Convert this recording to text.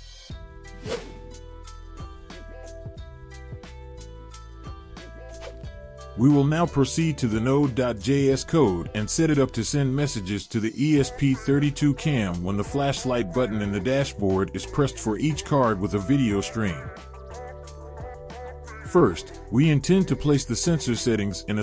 We will now proceed to the Node.js code and set it up to send messages to the ESP32 cam when the flashlight button in the dashboard is pressed for each card with a video stream. First, we intend to place the sensor settings in a